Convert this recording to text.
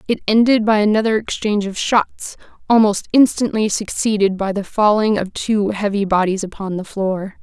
It ended by another exchange of shots, almost instantly succeeded by the falling of 2 heavy bodies upon the floor.